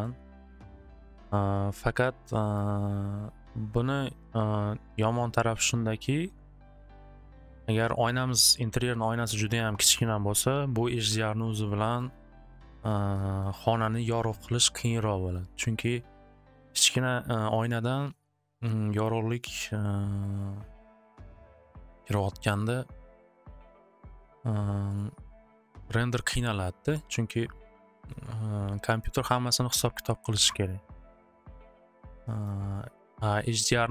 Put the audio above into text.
Fakat buni yomon tarafi shundaki, agar oynamiz, interyerning oynasi juda ham kichkina bo'lsa, bu HDRning o'zi bilan xonani yorug' qilish qiyinroq bo'ladi. Chunki kichkina oynadan yorug'lik kirayotganda render qiynaladi, chunki kompyuter hammasini hisob-kitob qilishi kerak. HDR